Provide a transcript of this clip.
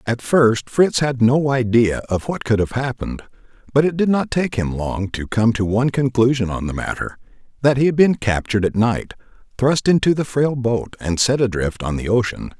At first, Fritz had no idea of what could have happened, but it did not take him long to come to one conclusion on the matter, that he had been captured at night, thrust into the frail boat and set adrift on the ocean,